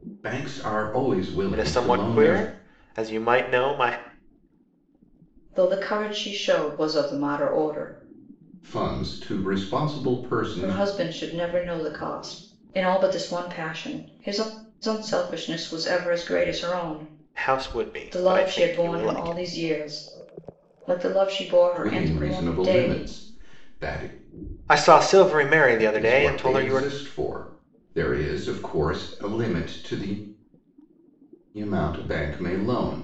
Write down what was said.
Banks are always willing to somewhat queer. As you might know, Though the courage she showed was of the moderate order. Funds to responsible persons. Her husband should never know the cost. In all but this one passion, his own selfishness was ever as great as her own. House would be. The love she had borne him all these years. Like the love she bore her reasonable limits. I saw Silvery Mary the other day and told her you were... There is, of course, a limit to the amount a bank may loan.